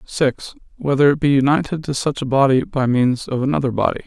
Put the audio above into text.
6. Whether it be united to such a body by means of another body.